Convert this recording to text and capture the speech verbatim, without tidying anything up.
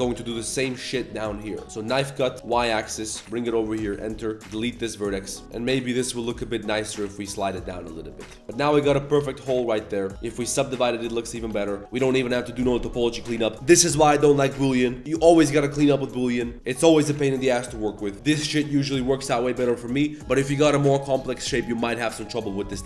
Going to do the same shit down here. So knife cut, y-axis, bring it over here, enter, delete this vertex, and maybe this will look a bit nicer if we slide it down a little bit. But now we got a perfect hole right there. If we subdivide it, it looks even better. We don't even have to do no topology cleanup. This is why I don't like Boolean. You always gotta clean up with Boolean. It's always a pain in the ass to work with. This shit usually works out way better for me, but if you got a more complex shape, you might have some trouble with this